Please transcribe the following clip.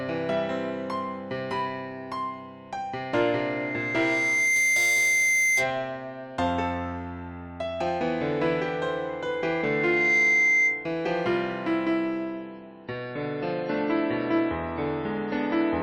(no speech)